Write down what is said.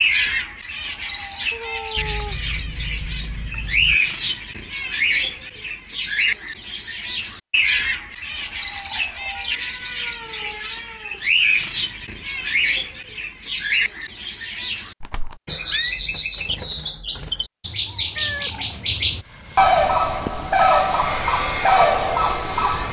(no speech)